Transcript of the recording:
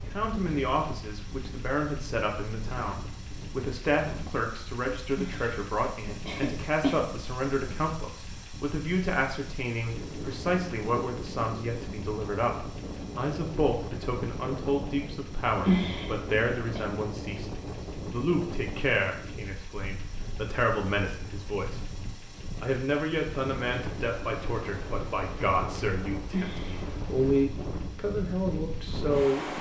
found him in the offices which the baron had set up in the town, with a staff of clerks to register the treasure brought in and to cast up the surrendered account books, with a view to ascertaining precisely what were the sums yet to be delivered up. The eyes of both betokened untold deeps of power, but there the resemblance ceased. "The loup take care," Kane explained, a terrible menace in his voice. "I have never yet done a man to death by torture, but by God, sir, you tempt me." "Only Cousin Helen looked so